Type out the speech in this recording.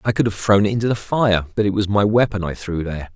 I could have thrown it into the fire, but it was my weapon I threw there.